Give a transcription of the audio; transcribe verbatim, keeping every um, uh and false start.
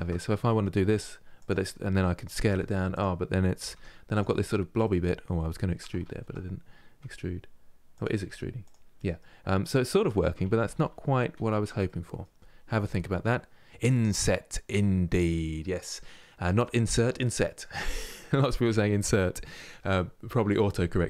of it. So if I want to do this, but it's, and then I can scale it down. Oh, but then it's then I've got this sort of blobby bit. Oh, I was going to extrude there, but I didn't extrude. Oh, it is extruding. Yeah. Um, so it's sort of working, but that's not quite what I was hoping for. Have a think about that. Inset, indeed. Yes. Uh, not insert, inset. Lots of people saying insert. Uh, probably autocorrect